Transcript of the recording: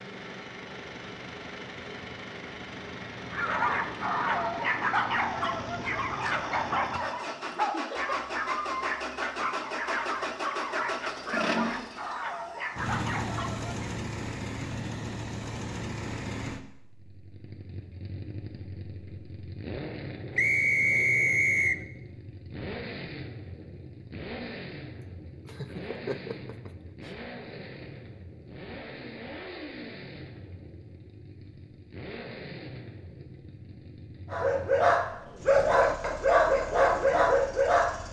(no speech)